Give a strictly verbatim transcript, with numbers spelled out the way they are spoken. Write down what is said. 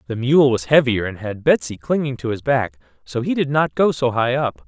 The mule was heavier and had Betsy clinging to his back, so he did not go so high up.